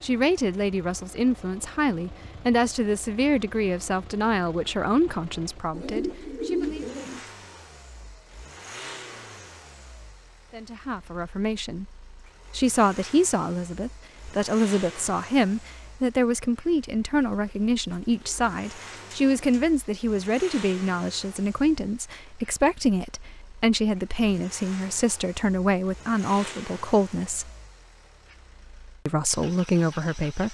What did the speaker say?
She rated Lady Russell's influence highly, and as to the severe degree of self-denial which her own conscience prompted, she believed than to half a reformation. She saw that he saw Elizabeth, that Elizabeth saw him, that there was complete internal recognition on each side. She was convinced that he was ready to be acknowledged as an acquaintance, expecting it, and she had the pain of seeing her sister turn away with unalterable coldness. Russell, looking over her paper.